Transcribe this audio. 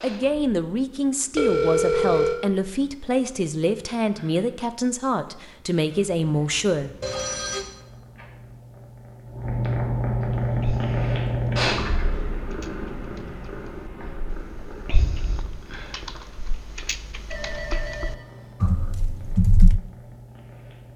Again the reeking steel was upheld, and Lafitte placed his left hand near the captain's heart to make his aim more sure.